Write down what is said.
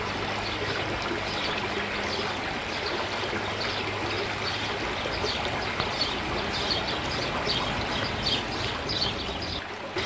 (no speech)